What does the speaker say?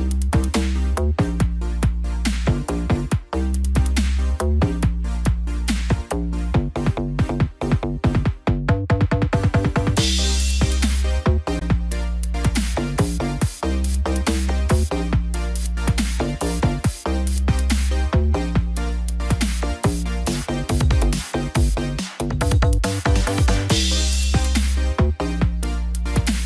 (no speech)